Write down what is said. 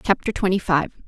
Chapter 25.